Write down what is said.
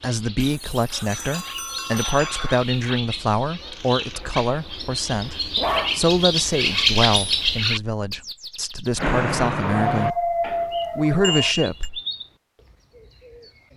As the bee collects nectar and departs without injuring the flower, or its color or scent, so let a sage dwell in his village. To this part of South America. We heard of a ship